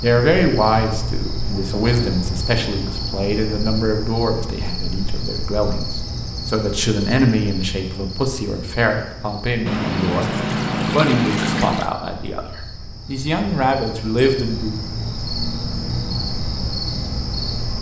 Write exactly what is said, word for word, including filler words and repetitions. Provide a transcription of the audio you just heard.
They are very wise too, and this wisdom is especially displayed in the number of doors they have in each of their dwellings, so that should an enemy in the shape of a pussy or a ferret pop in at one door, Bunny will just pop out at the other. These young rabbits lived and grew